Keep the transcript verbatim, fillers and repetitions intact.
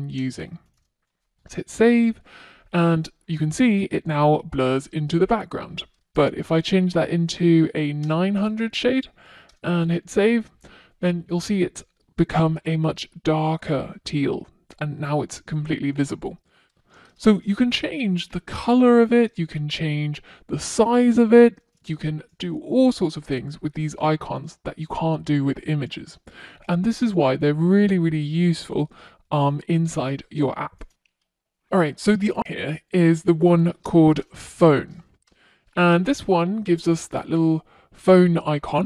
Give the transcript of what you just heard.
using. Let's hit save, and you can see it now blurs into the background. But if I change that into a nine hundred shade and hit save, then you'll see it's become a much darker teal, and now it's completely visible. So you can change the color of it, you can change the size of it, you can do all sorts of things with these icons that you can't do with images. And this is why they're really, really useful um, inside your app. Alright, so the here is the one called phone. And this one gives us that little phone icon.